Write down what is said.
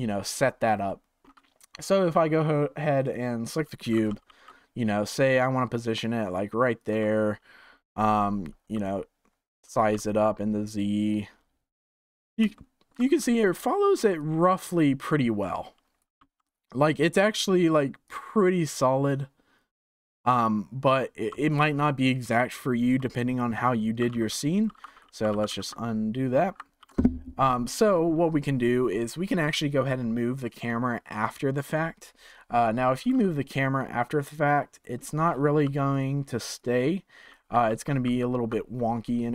you know, set that up. So if I go ahead and select the cube, you know, say I want to position it like right there, you know, size it up in the Z, you can see it follows it roughly pretty well. Like, it's actually like pretty solid, but it might not be exact for you depending on how you did your scene. So let's just undo that. So what we can do is we can actually go ahead and move the camera after the fact. Now, if you move the camera after the fact, it's not really going to stay. It's going to be a little bit wonky in